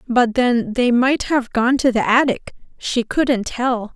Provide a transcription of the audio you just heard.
But then they might have gone to the attic. She couldn't tell.